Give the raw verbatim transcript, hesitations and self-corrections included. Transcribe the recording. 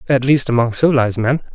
at least among civilized men,